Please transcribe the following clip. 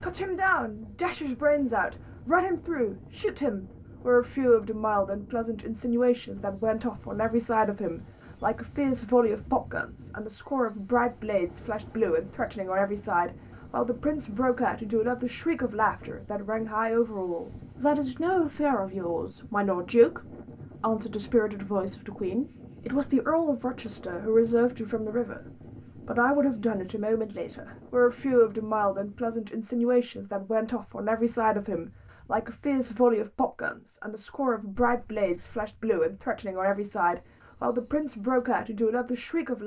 "Cut him down!" "Dash his brains out!" "Run him through!" "Shoot him!" were a few of the mild and pleasant insinuations that went off on every side of him, like a fierce volley of pop guns, and a score of bright blades flashed blue and threatening on every side, while the Prince broke out into another shriek of laughter that rang high over all. "That is no affair of yours, my Lord Duke," answered the spirited voice of the Queen. "It was the Earl of Rochester who reserved you from the river." "But I would have done it a moment later," were a few of the mild and pleasant insinuations that went off on every side of him, like a fierce volley of pop guns, and a score of bright blades flashed blue and threatening on every side, while the Prince broke out into another shriek of